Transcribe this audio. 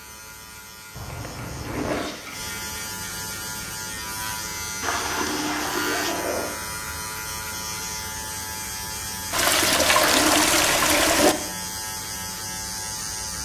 (no speech)